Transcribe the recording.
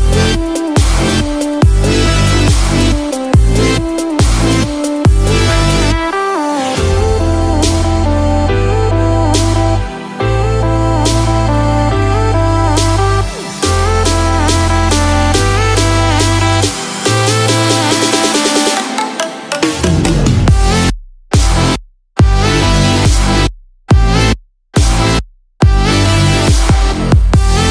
(no speech)